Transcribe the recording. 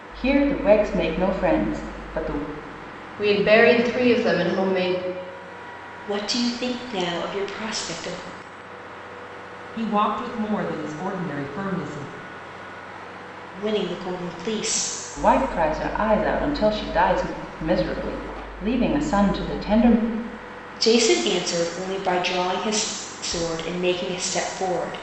Here the Wegs make no friends, but we had buried 3 of them in homemade... What do you think now of your prospect of... He walked with more than his ordinary firmness in winning the Golden Fleece. The wife cries her eyes out until she dies miserably, leaving a son to the tender... Jason answered only by drawing his sword and making a step forward.